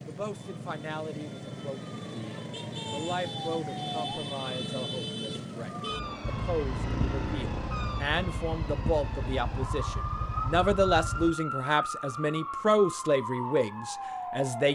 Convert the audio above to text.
The boasted finality was a broken dream. The lifeboat of compromise, a hopeless wreck, opposed to the repeal, and formed the bulk of the opposition, nevertheless losing perhaps as many pro-slavery Whigs as they